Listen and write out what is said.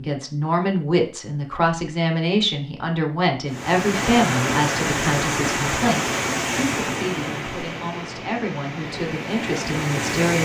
against Norman Witts in the cross-examination he underwent in every family as to the Countess's complaint. He succeeded in putting almost everyone who took an interest in the mysterious